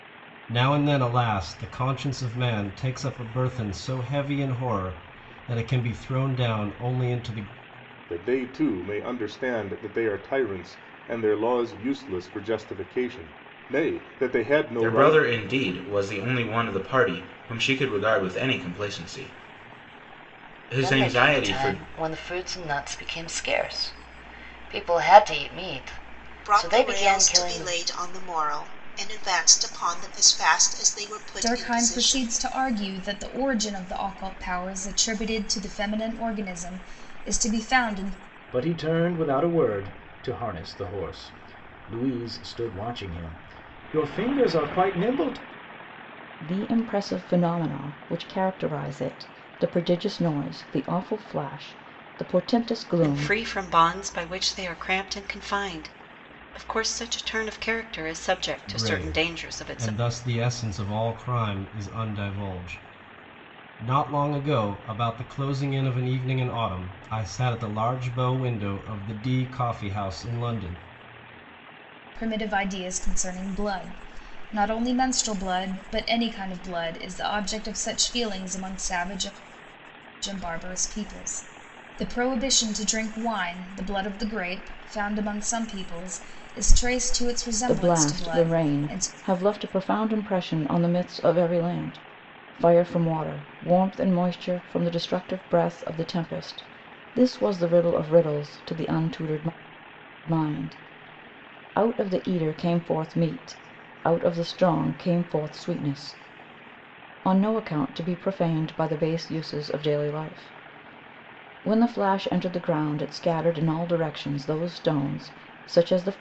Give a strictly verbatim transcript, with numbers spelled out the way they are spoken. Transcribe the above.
Now and then, alas, the conscience of man takes up a burthen so heavy in horror that it can be thrown down only into the that they too may understand that they are tyrants, and their laws useless for justification, nay, that they had no Their right. brother, indeed, was the only one of the party whom she could regard with any complacency. His then anxiety for when the fruits and nuts became scarce, people had to eat meat, brought so they the began killing to be laid on the morrow, and advanced upon them as fast as they were put in position. Durkheim proceeds to argue that the origin of the occult powers attributed to the feminine organism is to be found in... But he turned without a word to harness the horse. Louise stood watching him. Your fingers are quite nimble. The impressive phenomena which characterize it, the prodigious noise, the awful flash, the portentous gloom... Free from bonds by which they are cramped and confined. Of course, such a turn of character is subject to Gray. certain dangers of its own. And thus the essence of all crime is undivulged. Not long ago, about the closing in of an evening in autumn, I sat at the large bow window of the D Coffee House in London. Primitive ideas concerning blood. Not only menstrual blood, but any kind of blood is the object of such feelings among savage and barbarous peoples. The prohibition to drink wine, the blood of the grape, found among some peoples, is traced to its resemblance to blood. The blast, the rain, and have left a profound impression on the myths of every land. Fire from water, warmth and moisture from the destructive breath of the tempest. This was the riddle of riddles to the untutored mind. Out of the eater came forth meat, out of the strong came forth sweetness, on no account to be profaned by the base uses of daily life. When the flash entered the ground, it scattered in all directions those stones, such as the